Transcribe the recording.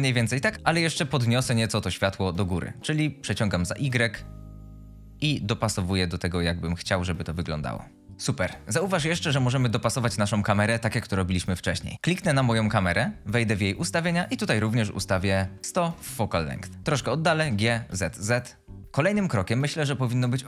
Mniej więcej tak, ale jeszcze podniosę nieco to światło do góry, czyli przeciągam za Y i dopasowuję do tego, jakbym chciał, żeby to wyglądało. Super. Zauważ jeszcze, że możemy dopasować naszą kamerę tak, jak to robiliśmy wcześniej. Kliknę na moją kamerę, wejdę w jej ustawienia i tutaj również ustawię 100 focal length. Troszkę oddalę, G, Z, Z. Kolejnym krokiem myślę, że powinno być